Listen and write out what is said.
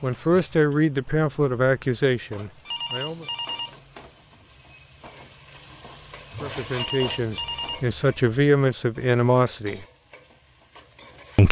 When first I read the pamphlet of accusation, I almost representations in such a vehemence of animosity.